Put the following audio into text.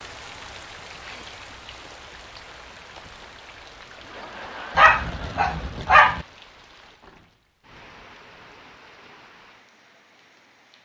(no speech)